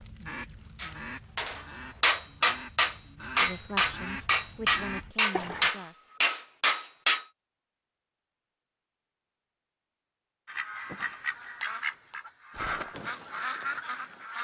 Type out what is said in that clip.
Reflection, which one it came in to guess.